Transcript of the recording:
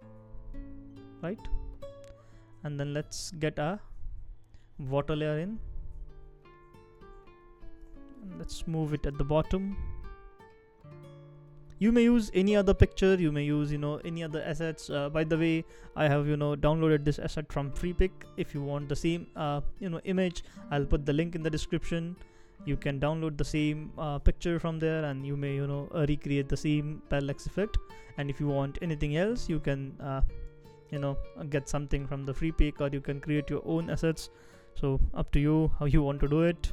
right? And then let's get a water layer in, and let's move it at the bottom. You may use any other picture, you may use any other assets. By the way, I have downloaded this asset from Freepik. If you want the same image, I'll put the link in the description. You can download the same picture from there, and you may recreate the same parallax effect. And if you want anything else, you can get something from the Freepik, or you can create your own assets. So up to you how you want to do it.